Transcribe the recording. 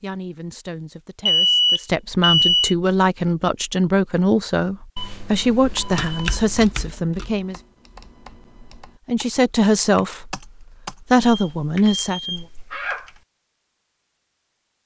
The uneven stones of the terrace, the steps mounted to, were lichen blotched and broken also. As she watched the hands, her sense of them became as... And she said to herself, "That other woman has sat and..."